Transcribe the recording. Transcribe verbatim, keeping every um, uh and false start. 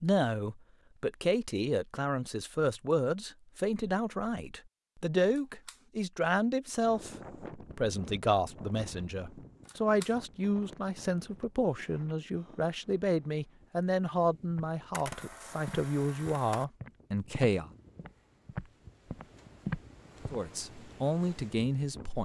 No, but Katy, at Clarence's first words, fainted outright. "The Duke, he's drowned himself," presently gasped the messenger. "So I just used my sense of proportion, as you rashly bade me, and then hardened my heart at sight of you as you are." And chaos. Towards, only to gain his point.